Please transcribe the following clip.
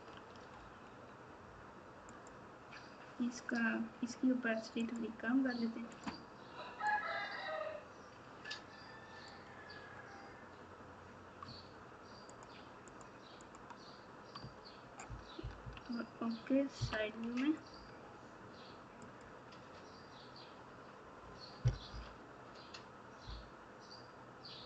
इसकी ओपेसिटी थोड़ी कम कर लेते हैं। और ओके साइड व्यू में